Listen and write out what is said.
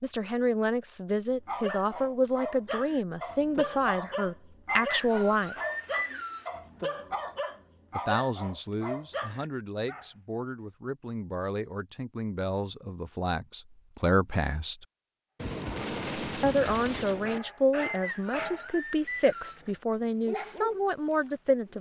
Mr. Henry Lennox's visit, his offer, was like a dream, a thing beside her actual life. 1,000 sloughs, 100 lakes bordered with rippling barley or tinkling bells of the flax. Claire passed. Further on to arrange fully as much as could be fixed before they knew somewhat more definitively